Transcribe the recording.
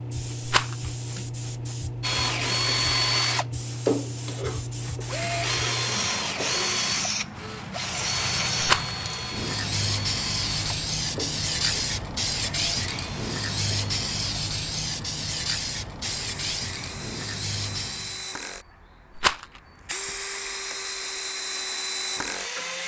(no speech)